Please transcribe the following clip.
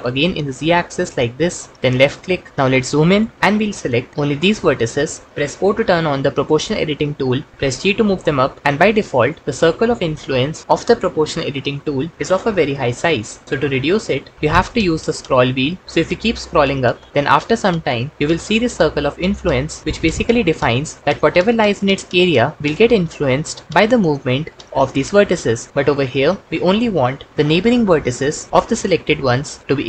Again in the z-axis like this, then left click. Now let's zoom in and we'll select only these vertices. Press O to turn on the proportional editing tool, press G to move them up, and by default the circle of influence of the proportional editing tool is of a very high size. So to reduce it, you have to use the scroll wheel. So if you keep scrolling up, then after some time you will see the circle of influence, which basically defines that whatever lies in its area will get influenced by the movement of these vertices. But over here we only want the neighboring vertices of the selected ones to be